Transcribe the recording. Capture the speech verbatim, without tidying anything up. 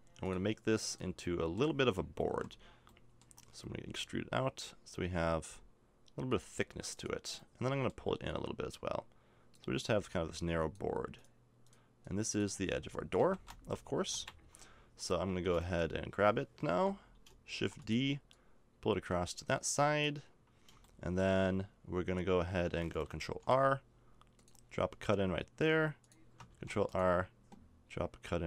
I'm going to make this into a little bit of a board. So I'm going to extrude it out so we have a little bit of thickness to it. And then I'm going to pull it in a little bit as well. So we just have kind of this narrow board. And this is the edge of our door, of course. So I'm going to go ahead and grab it now. Shift D, pull it across to that side. And then we're going to go ahead and go Control R. Drop a cut in right there. Control R. Drop a cut in